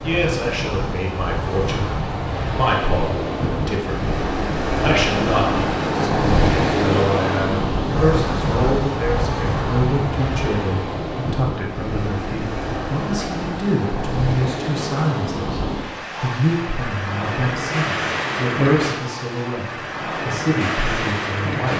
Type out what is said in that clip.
Yes, I should have made my fortune. My father would have been different. I should not be this unlucky fellow I am." Percy rolled the bearskin over the two children and tucked it under their feet. What was he to do between those two silences? A bleak plain like that city, reversed the silhouette, the city painted in white